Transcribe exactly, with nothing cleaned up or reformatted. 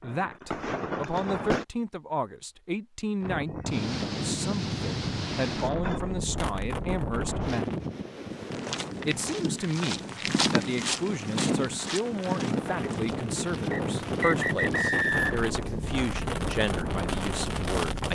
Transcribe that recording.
that upon the thirteenth of August, eighteen nineteen, something had fallen from the sky at Amherst, Maine. It seems to me that the exclusionists are still more emphatically conservatives. In the first place, there is a confusion engendered by the use of the word